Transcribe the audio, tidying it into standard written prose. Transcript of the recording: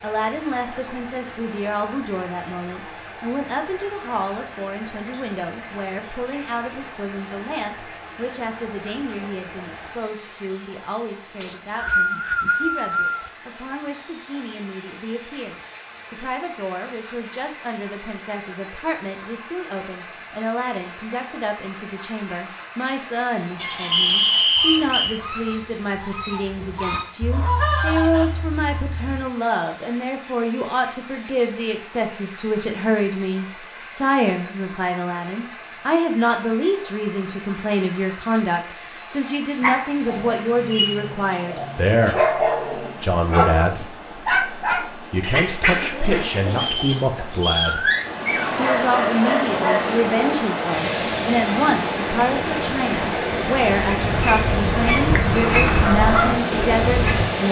Aladdin left the Princess Buddir al Buddoor that moment, and went up into the hall of 24 windows, where, pulling out of his bosom the lamp, which after the danger he had been exposed to he always carried about him, he rubbed it, upon which the genie immediately appeared. The private door, which was just under the princess's apartment, was soon opened, and Aladdin conducted up into the chamber. "My son," said he, "be not displeased at my proceedings against you. They arose from my paternal love, and therefore you ought to forgive the excesses to which it hurried me." "Sire," replied Aladdin, "I have not the least reason to complain of your conduct, since you did nothing but what your duty required." "There," John would add, "you can't touch pitch and not be mocked, lad." He resolved immediately to revenge his son, and at once departed for China, where, after crossing plains, rivers, mountains, deserts, and